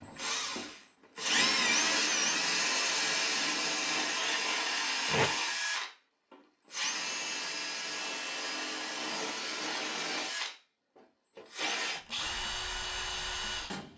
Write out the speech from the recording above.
(no speech)